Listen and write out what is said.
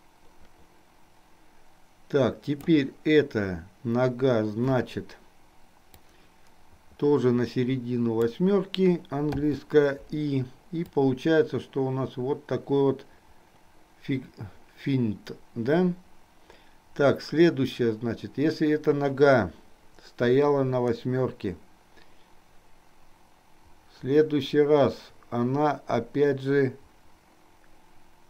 Так, теперь эта нога, значит, тоже на середину восьмерки, английская И. И получается, что у нас вот такой вот финт, да? Так, следующее, значит, если эта нога стояла на восьмерке, в следующий раз она опять же